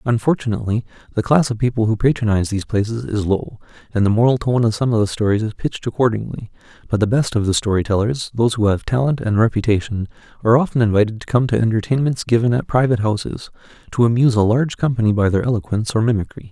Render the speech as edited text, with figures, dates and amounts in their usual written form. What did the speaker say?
Unfortunately, the class of people who patronize these places is low, and the moral tone of some of the stories is pitched accordingly, but the best of the storytellers, those who have talent and reputation, are often invited to come to entertainments given at private houses, to amuse a large company by their eloquence or mimicry.